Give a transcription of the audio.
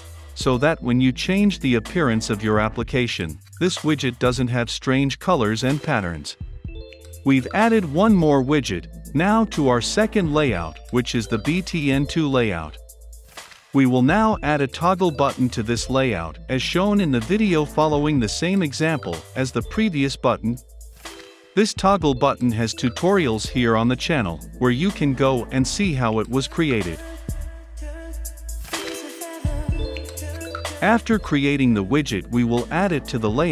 so that when you change the appearance of your application, this widget doesn't have strange colors and patterns. We've added one more widget, now to our second layout, which is the BTN2 layout. We will now add a toggle button to this layout, as shown in the video following the same example as the previous button. This toggle button has tutorials here on the channel, where you can go and see how it was created. After creating the widget, we will add it to the layout.